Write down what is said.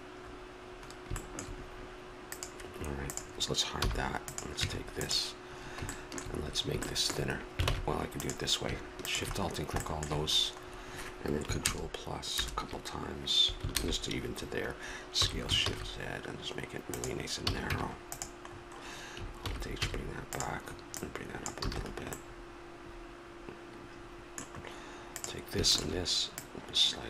All right, so let's hide that. Let's take this and let's make this thinner. Well, I can do it this way. Shift Alt and click all those, and then Control plus a couple times, just to even to there. Scale Shift Z and just make it really nice and narrow. Alt H, bring that back and bring that up a little bit. Take this and this, just slide